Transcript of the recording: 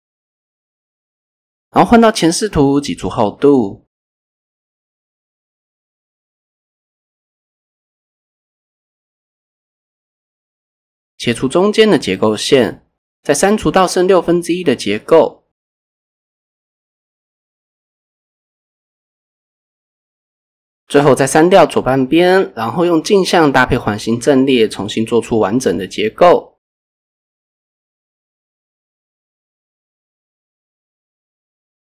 然后换到前视图，挤出厚度，切除中间的结构线，再删除到剩1/6的结构。最后再删掉左半边，然后用镜像搭配环形阵列，重新做出完整的结构。